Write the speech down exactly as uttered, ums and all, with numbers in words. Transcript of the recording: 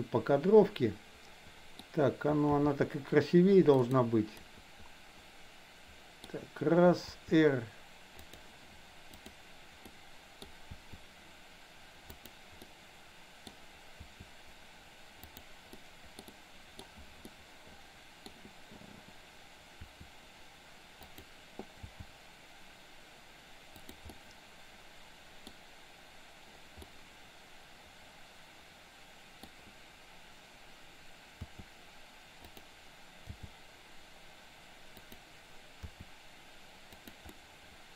по кадровке. Так, а ну она так и красивее должна быть. Так, раз, R.